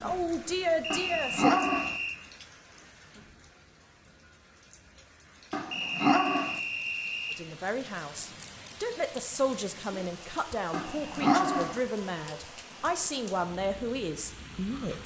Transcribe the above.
Oh dear, dear, said... But in the very house. Don't let the soldiers come in and cut down poor creatures who are driven mad. I see one there who is. Nick,